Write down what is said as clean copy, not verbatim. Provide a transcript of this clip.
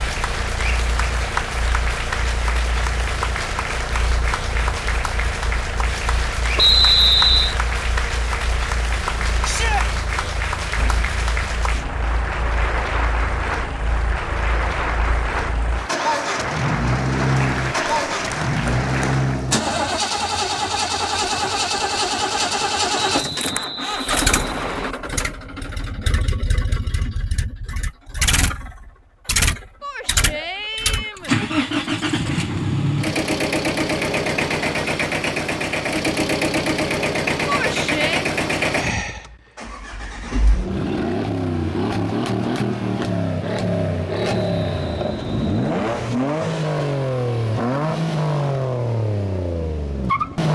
(no speech)